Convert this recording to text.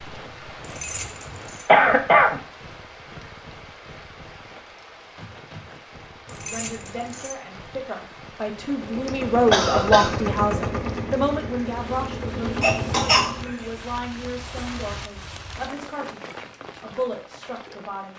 Rendered denser and thicker by 2 gloomy rows of lofty housing. The moment when Gavroche was released, he was lying near a stone doorway of his carpet. A bullet struck the body.